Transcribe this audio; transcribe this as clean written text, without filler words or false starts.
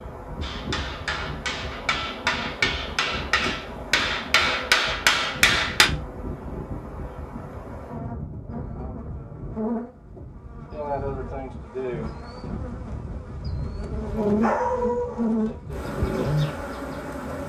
Still had other things to do.